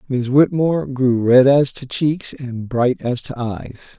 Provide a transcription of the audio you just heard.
Ms. Whitmore grew red as to cheeks and bright as to eyes.